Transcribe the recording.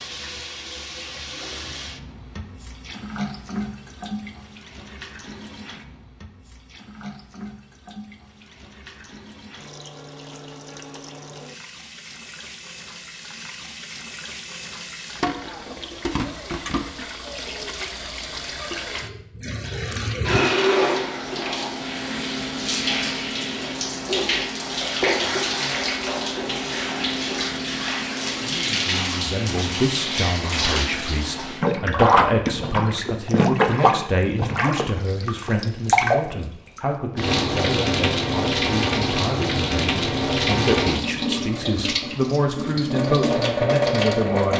Resembled this charming parish priest, and Dr. X promised that he would the next day introduce to her his friend Mr. Morton. How could this intelligent enterprise prove entirely in vain? On the beach, Species, the Moors cruised in boats from Connecticut to Moore